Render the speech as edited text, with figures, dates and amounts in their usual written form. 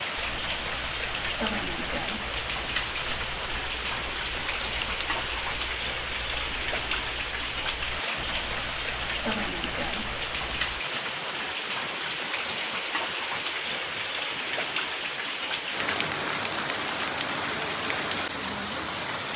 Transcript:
Oh my god. Oh my god.